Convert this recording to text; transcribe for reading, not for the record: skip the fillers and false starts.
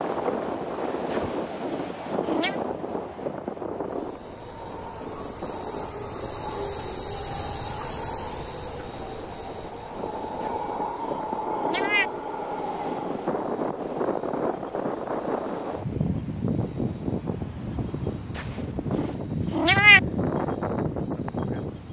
(no speech)